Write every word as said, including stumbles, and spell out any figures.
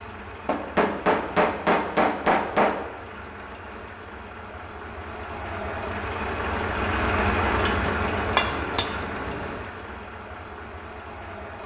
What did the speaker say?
(no speech)